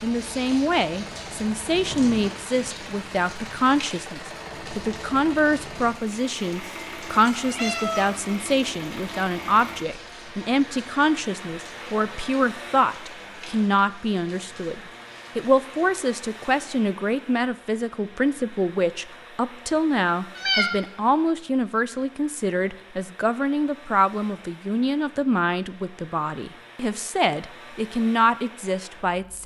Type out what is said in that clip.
In the same way, sensation may exist without the consciousness, but the converse proposition, consciousness without sensation, without an object, an empty consciousness, or a pure thought, cannot be understood. It will force us to question a great metaphysical principle which, up till now, has been almost universally considered as governing the problem of the union of the mind with the body. We have said it cannot exist by itself.